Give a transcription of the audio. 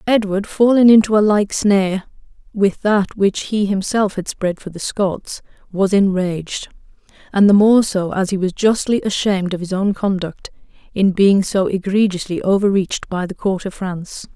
Edward fallen into a like snare, with that which he himself had spread for the Scots, was enraged, and the more so as he was justly ashamed of his own conduct, in being so egregiously overreached by the court of France.